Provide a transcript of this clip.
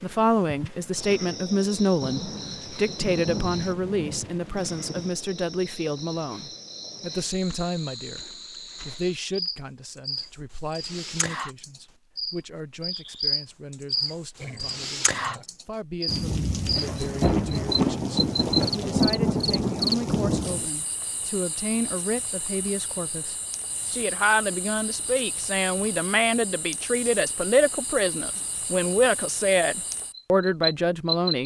The following is the statement of Mrs. Nolan, dictated upon her release in the presence of Mr. Dudley Field Malone. At the same time, my dear, if they should condescend to reply to your communications, which our joint experience renders most improbable, far be it from me to be a barrier to your wishes. We decided to take the only course open, to obtain a writ of habeas corpus. She had hardly begun to speak, saying we demanded to be treated as political prisoners, when Whitaker said, ordered by Judge Maloney,